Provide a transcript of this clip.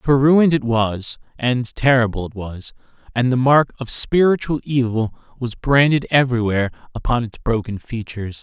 For ruined it was, and terrible it was, and the mark of spiritual evil was branded everywhere upon its broken features.